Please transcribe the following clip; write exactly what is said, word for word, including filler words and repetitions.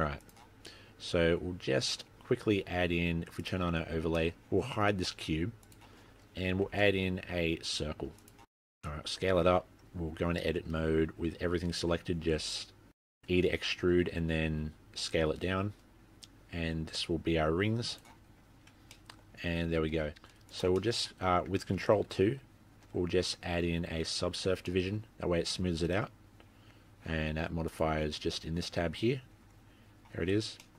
Right, so we'll just quickly add in, if we turn on our overlay, we'll hide this cube and we'll add in a circle. Alright, scale it up. We'll go into edit mode with everything selected, just E to extrude and then scale it down. And this will be our rings. And there we go. So we'll just, uh, with control two, we'll just add in a subsurf division. That way it smooths it out. And that modifier is just in this tab here. There it is.